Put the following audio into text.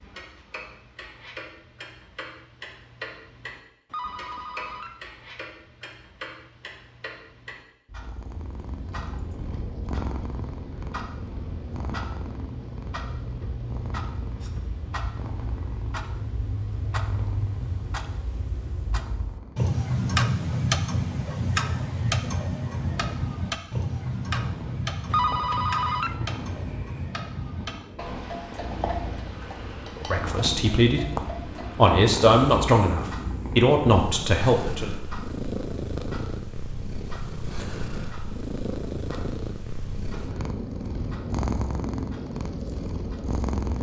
Breakfast, he pleaded. Honest, I'm not strong enough. It ought not to help it.